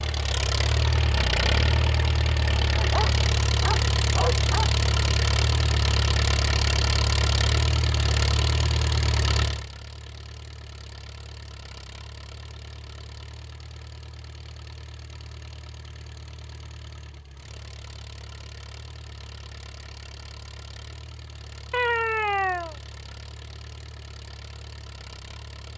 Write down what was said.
(no speech)